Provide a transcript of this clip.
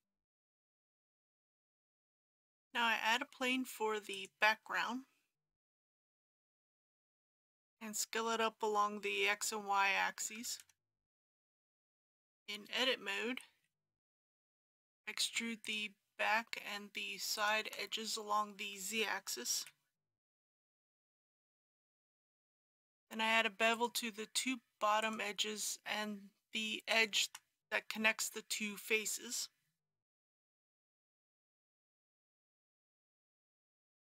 Now I add a plane for the background and scale it up along the X and Y axes. In edit mode, extrude the back and the side edges along the Z axis. Then I add a bevel to the two bottom edges and the edge that connects the two faces.